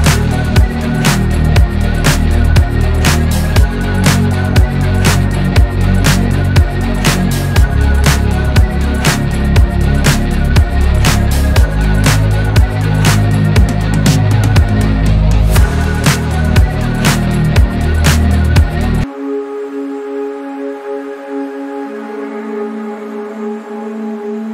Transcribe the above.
(no speech)